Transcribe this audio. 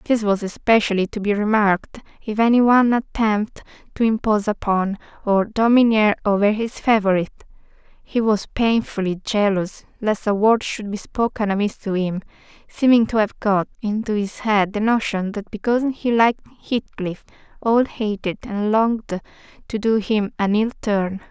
This was especially to be remarked if anyone attempted to impose upon or domineer over his favorite. He was painfully jealous lest a word should be spoken amiss to him, seeming to have got into his head the notion that because he liked Heathcliff, all hated and longed to do him an ill turn.